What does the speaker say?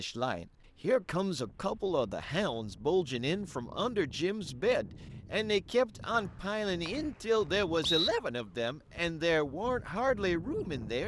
line. Here comes a couple of the hounds bulging in from under Jim's bed, and they kept on piling in till there was 11 of them, and there warn't hardly room in there